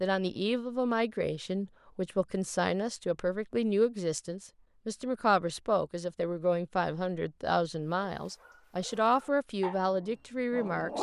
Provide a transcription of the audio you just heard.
that on the eve of a migration which will consign us to a perfectly new existence, Mr. Micawber spoke as if they were going 500,000 miles, I should offer a few valedictory remarks